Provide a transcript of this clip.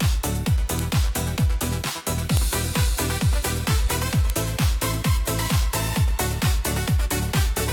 (no speech)